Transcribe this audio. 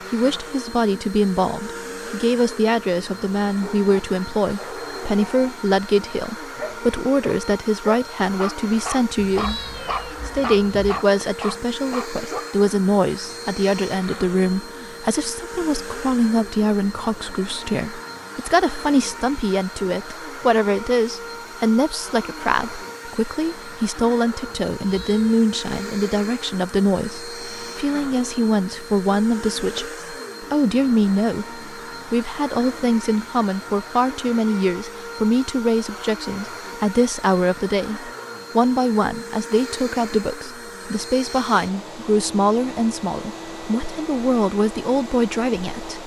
He wished his body to be embalmed. He gave us the address of the man we were to employ, Pennifer Ludgate Hill, with orders that his right hand was to be sent to you, stating that it was at your special request. There was a noise at the other end of the room, as if something was crawling up the iron corkscrew stair. It's got a funny stumpy end to it, whatever it is, and nips like a crab. Quickly, he stole on tiptoe in the dim moonshine in the direction of the noise, feeling as he went for one of the switches. Oh dear me, no. We've had all things in common for far too many years for me to raise objections at this hour of the day. One by one, as they took out the books, the space behind grew smaller and smaller. What in the world was the old boy driving at?